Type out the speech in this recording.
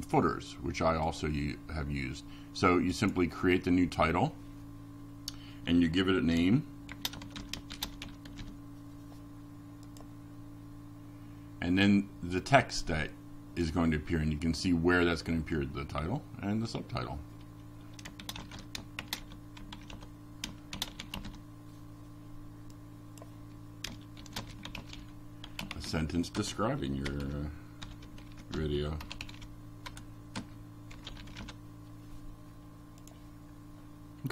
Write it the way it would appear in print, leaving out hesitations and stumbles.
footers, which I also have used. So you simply create the new title and you give it a name, and then the text that is going to appear, and you can see where that's going to appear, the title and the subtitle. A sentence describing your video.